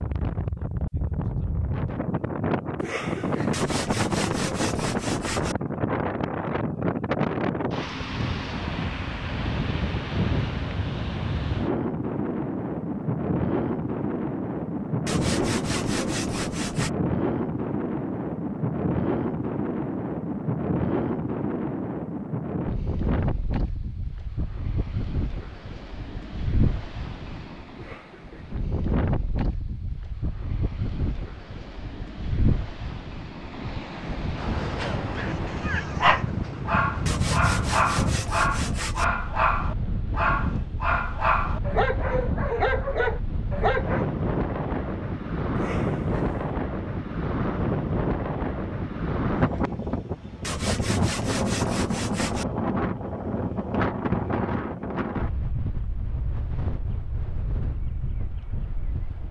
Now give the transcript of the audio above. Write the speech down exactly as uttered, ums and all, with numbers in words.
(no speech)